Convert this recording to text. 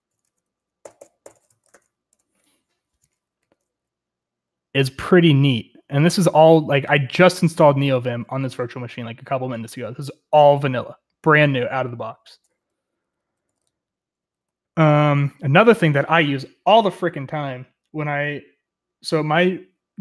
is pretty neat. And this is all like, I just installed NeoVim on this virtual machine like a couple minutes ago. This is all vanilla, brand new out of the box. Another thing that I use all the freaking time when so my